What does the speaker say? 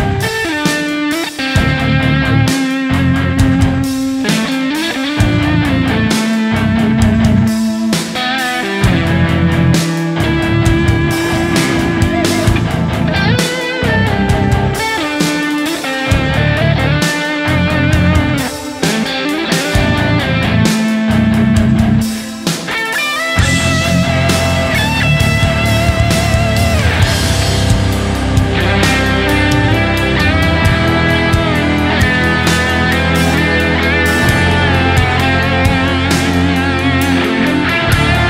(no speech)